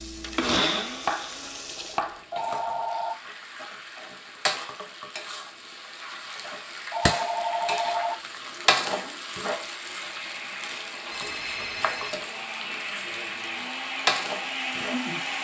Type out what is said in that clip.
(no speech)